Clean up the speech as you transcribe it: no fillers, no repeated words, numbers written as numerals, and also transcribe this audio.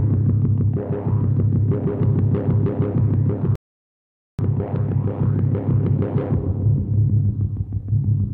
(no speech)